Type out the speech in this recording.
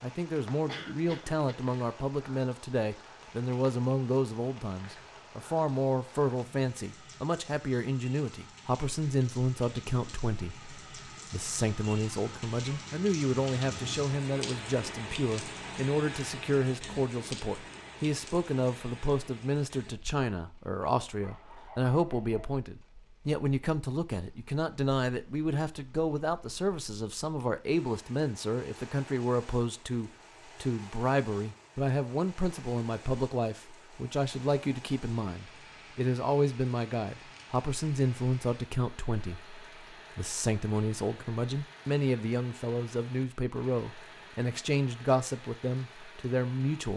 I think there's more real talent among our public men of today than there was among those of old times. A far more fertile fancy, a much happier ingenuity. Hopperson's influence ought to count 20. This sanctimonious old curmudgeon. I knew you would only have to show him that it was just and pure in order to secure his cordial support. He is spoken of for the post of Minister to China, or Austria, and I hope will be appointed. Yet when you come to look at it, you cannot deny that we would have to go without the services of some of our ablest men, sir, if the country were opposed to bribery. But I have one principle in my public life, which I should like you to keep in mind. It has always been my guide. Hopperson's influence ought to count 20. This sanctimonious old curmudgeon. Many of the young fellows of Newspaper Row, and exchanged gossip with them to their mutual